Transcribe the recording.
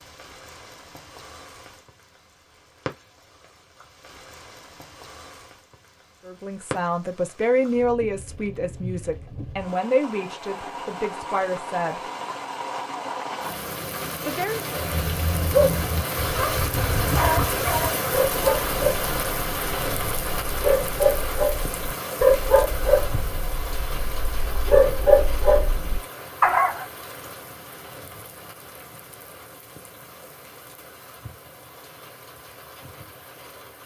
Gurgling sound that was very nearly as sweet as music, and when they reached it, the big spider said, "The very